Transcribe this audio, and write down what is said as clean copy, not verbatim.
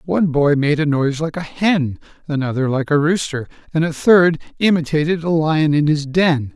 One boy made a noise like a hen, another like a rooster, and a third imitated a lion in his den.